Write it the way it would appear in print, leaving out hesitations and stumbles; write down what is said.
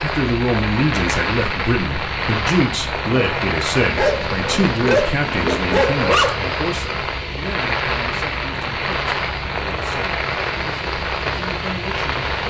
After the Roman legions had left Britain, the dukes, led, it is said, by 2 brave captains named Hengist and Horsa, landed upon the southeastern coast, where it is said,